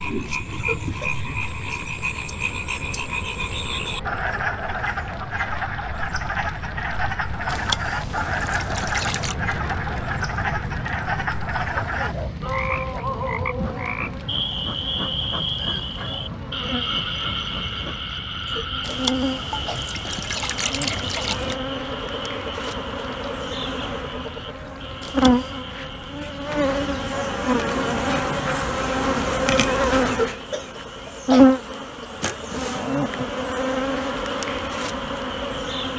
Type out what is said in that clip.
(no speech)